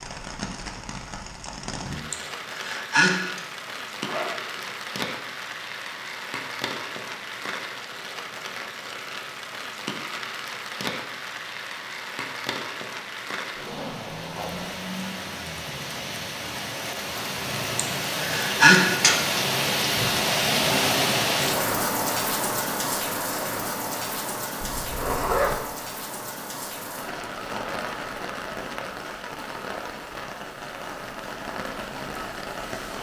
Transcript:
(no speech)